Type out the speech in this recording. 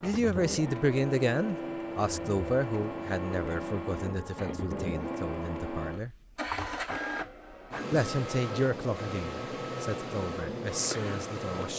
Did you ever see the brigand again? Asked Clover, who had never forgotten the different retail tone in the parlor. Let him take your clock again, said Clover, as soon as the door was